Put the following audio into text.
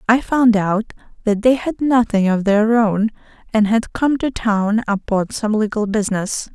I found out that they had nothing of their own and had come to town upon some legal business.